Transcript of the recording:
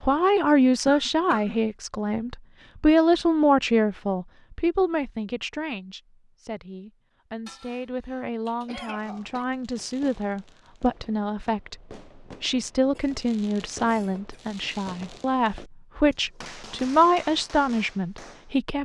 "Why are you so shy?" he exclaimed. "Be a little more cheerful. People may think it strange," said he, and stayed with her a long time, trying to soothe her, but to no effect. She still continued silent and shy. Laugh, which, to my astonishment, he kept